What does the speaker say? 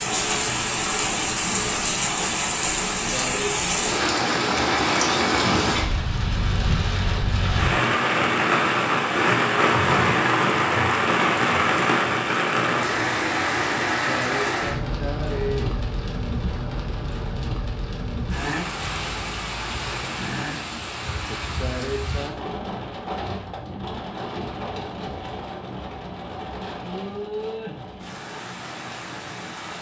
(no speech)